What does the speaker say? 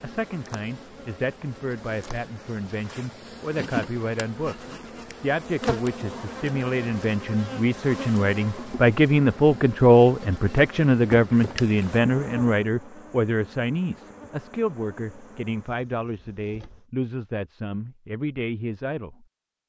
A second kind is that conferred by a patent for invention or the copyright on books, the object of which is to stimulate invention, research, and writing by giving the full control and protection of the government to the inventor and writer or their assignees. A skilled worker getting $5 a day loses that sum every day he is idle.